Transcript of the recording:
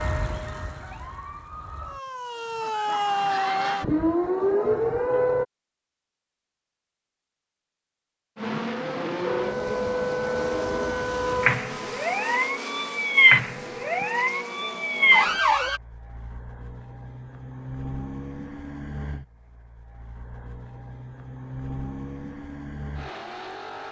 (no speech)